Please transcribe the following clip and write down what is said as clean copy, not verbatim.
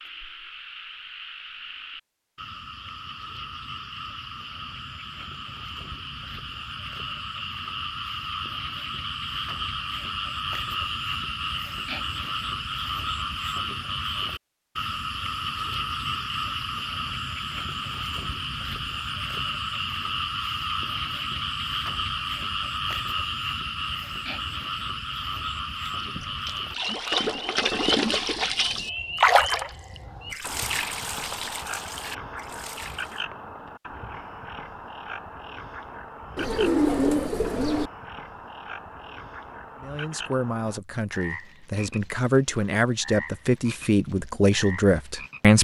Square miles of country that has been covered to an average depth of 50 feet with glacial drift.